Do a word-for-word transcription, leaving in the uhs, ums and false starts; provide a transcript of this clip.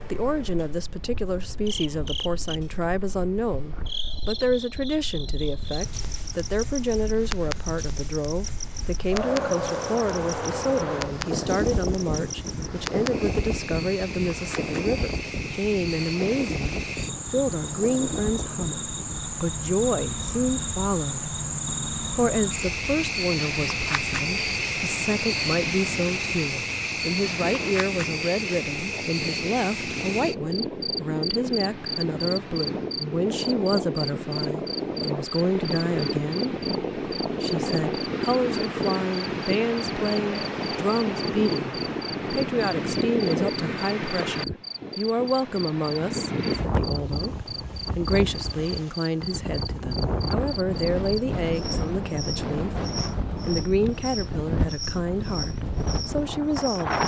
The origin of this particular species of the porcine tribe is unknown, but there is a tradition to the effect that their progenitors were a part of the drove that came to the coast of Florida with DeSoto when he started on the march, which ended with the discovery of the Mississippi River. Shame and amazement filled our green friend's heart, but joy soon followed. For as the first wonder was possible, the second might be so too. In his right ear was a red ribbon, in his left a white one, around his neck another of blue. And when she was a butterfly and was going to die again, she said, colors were flying, bands playing, drums beating. Patriotic steam was up to high pressure. You are welcome among us, said the old oak, and graciously inclined his head to them. However, there lay the eggs on the cabbage leaf, and the green caterpillar had a kind heart, so she resolved